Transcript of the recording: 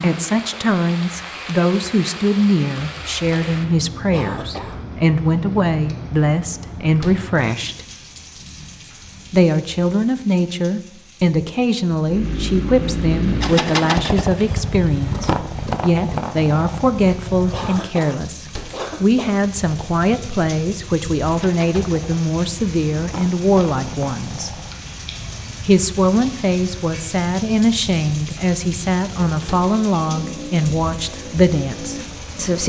At such times those who stood near shared in his prayers, and went away blessed and refreshed. They are children of nature, and occasionally she whips them with the lashes of experience, yet they are forgetful and careless. We had some quiet plays which we alternated with the more severe and warlike ones. His swollen face was sad and ashamed as he sat on a fallen log and watched the dance.